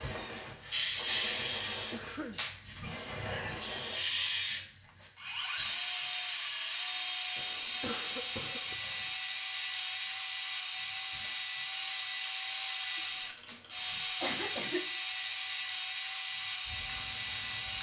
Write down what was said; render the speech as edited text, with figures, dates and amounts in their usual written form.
(no speech)